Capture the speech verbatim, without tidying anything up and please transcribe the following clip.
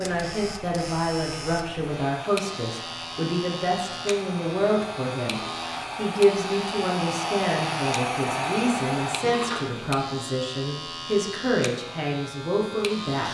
When I hint that a violent rupture with our hostess would be the best thing in the world for him, he gives me to understand that if his reason assents to the proposition, his courage hangs woefully back.